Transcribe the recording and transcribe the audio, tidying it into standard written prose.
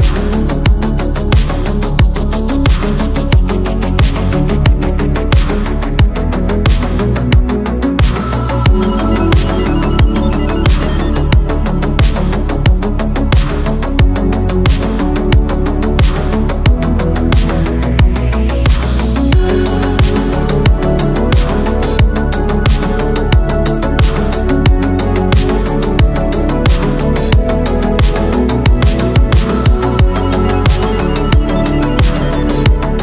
(no speech)